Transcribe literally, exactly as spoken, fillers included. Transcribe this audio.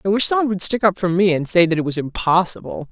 I wish someone would stick up for me and say that it was impossible.